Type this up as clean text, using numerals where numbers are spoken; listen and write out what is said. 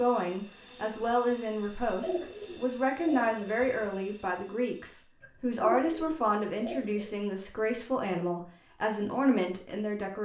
going, as well as in repose, was recognized very early by the Greeks, whose artists were fond of introducing this graceful animal as an ornament in their decorations.